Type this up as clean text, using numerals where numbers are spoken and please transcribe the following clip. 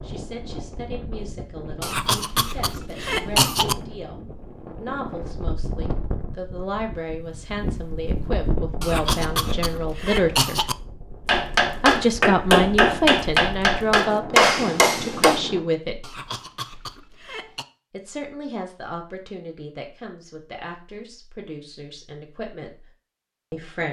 She said she studied music a little and confessed that she read a good deal. Novels mostly, though the library was handsomely equipped with well-bound general literature. I've just got my new phaeton and I drove up at once to crush you with it. It certainly has the opportunity that comes with the actors, producers, and equipment. A friend.